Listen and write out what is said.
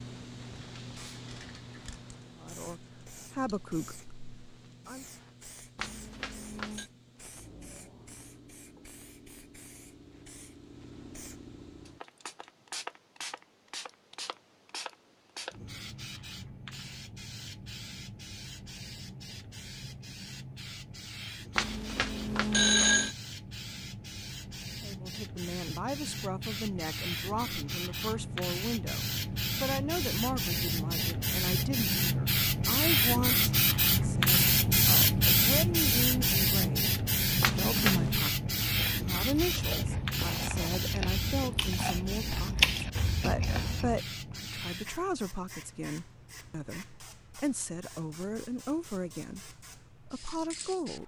Or Habakkuk. By the scruff of the neck and drop him from the first floor window. But I know that Margaret didn't like it, and I didn't either. I want, she said, a wedding ring engraved. I felt in my pocket. Not initials, I said, and I felt in some more pockets. But I tried the trouser pockets again, and said over and over again, a pot of gold.